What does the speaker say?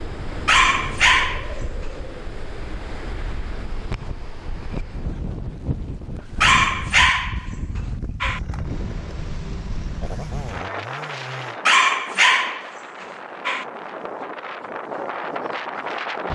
(no speech)